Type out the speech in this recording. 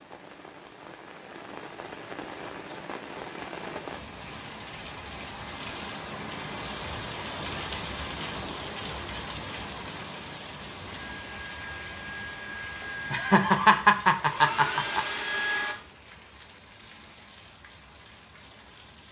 (no speech)